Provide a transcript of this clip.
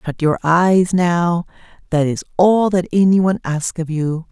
Shut your eyes now. That is all that anyone asks of you.